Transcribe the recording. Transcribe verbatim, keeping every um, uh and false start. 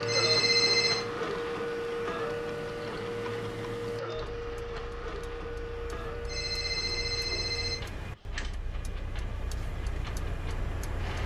(no speech)